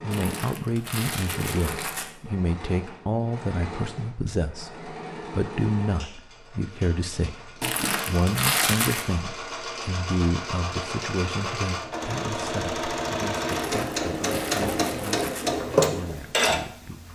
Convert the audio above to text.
You may outrage me as you will. You may take all that I personally possess, but do not, if you care to say, one single thing in view of the situation today that was set up against the fact that